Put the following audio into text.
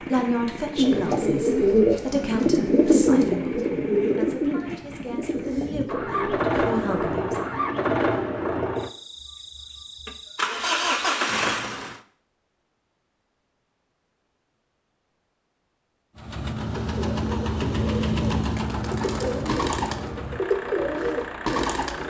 Lanyard fetched glasses, the decanter, a cider bottle, and supplied his guest with a liberal amount of mahogany whisky.